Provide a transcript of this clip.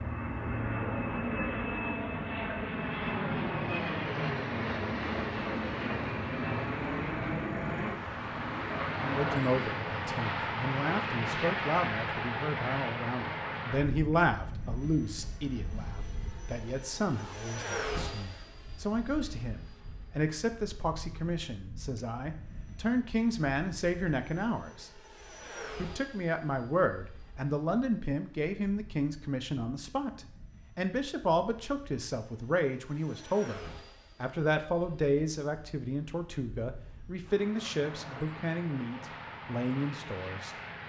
Looking over at Tink, and laughed and spoke loud enough that he heard all around him. Then he laughed, a loose, idiot laugh, that yet somehow was interesting. So I goes to him, and accept this poxy commission, says I. Turn king's man and save your neck and ours. He took me at my word, and the London pimp gave him the king's commission on the spot. And Bishop all but choked himself with rage when he was told of it. After that followed days of activity in Tortuga, refitting the ships, boucanning meat, laying in stores.